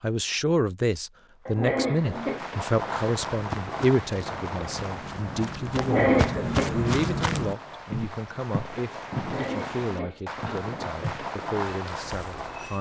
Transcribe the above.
I was sure of this the next minute, and felt correspondingly irritated with myself and deeply bewildered. You leave it unlocked, and you can come up if you feel like it at any time before you're in the saddle.